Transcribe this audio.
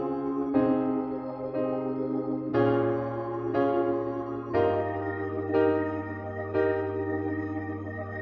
(no speech)